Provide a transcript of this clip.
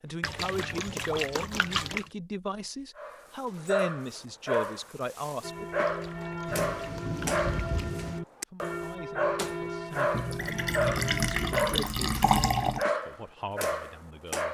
and to encourage him to go on in his wicked devices? How then, Mrs. Jervis, could I ask for my eyes what harm have I done the girl?